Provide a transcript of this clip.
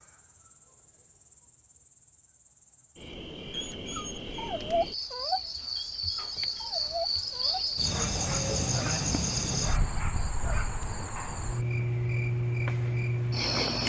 (no speech)